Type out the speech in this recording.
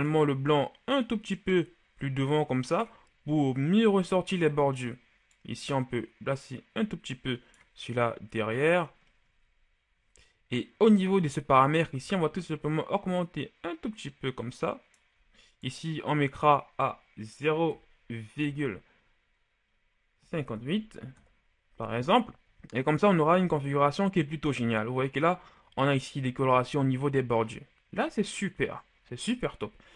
Le blanc un tout petit peu plus devant comme ça pour mieux ressortir les bordures. Ici, on peut placer un tout petit peu celui-là derrière. Et au niveau de ce paramètre, ici, on va tout simplement augmenter un tout petit peu comme ça. Ici, on mettra à 0,58 par exemple. Et comme ça, on aura une configuration qui est plutôt géniale. Vous voyez que là, on a ici des colorations au niveau des bordures. Là, c'est super top.